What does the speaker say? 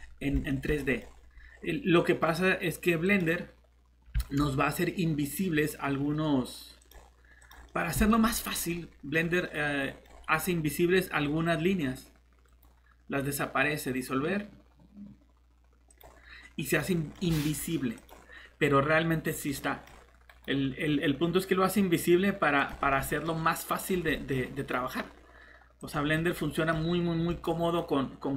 en 3D. Lo que pasa es que Blender nos va a hacer invisibles algunos. Para hacerlo más fácil, Blender hace invisibles algunas líneas. Las desaparece, disolver. Y se hace invisible. Pero realmente sí está. El punto es que lo hace invisible para hacerlo más fácil de trabajar. O sea, Blender funciona muy cómodo con